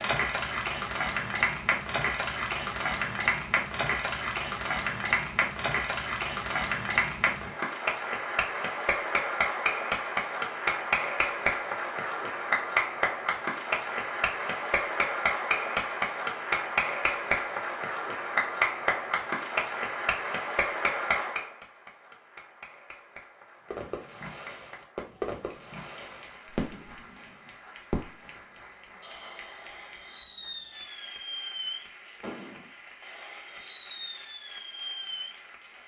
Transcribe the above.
(no speech)